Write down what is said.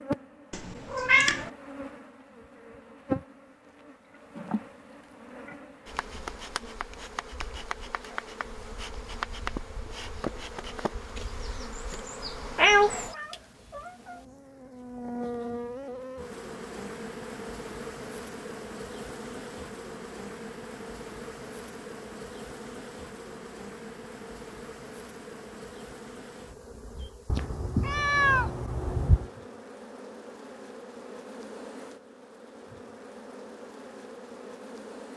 (no speech)